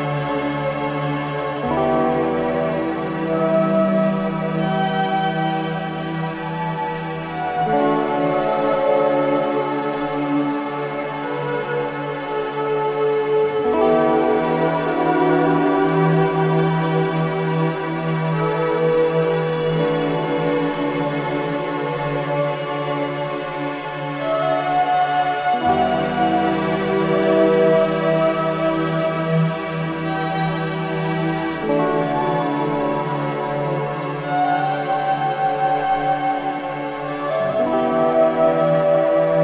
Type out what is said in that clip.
(no speech)